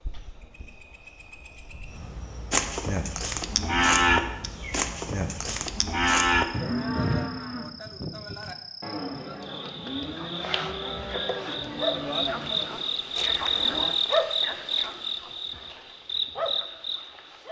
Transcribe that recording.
Ya. Ya.